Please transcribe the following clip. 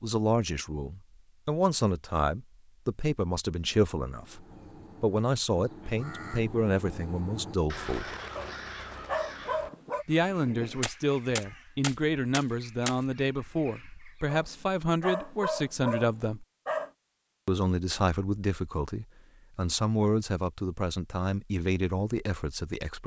was a largish room, and once on a time the paper must have been cheerful enough. But when I saw it, paint, paper, and everything were most doleful. The islanders were still there, in greater numbers than on the day before, perhaps 500 or 600 of them. It was only deciphered with difficulty, and some words have up to the present time evaded all the efforts of the expert.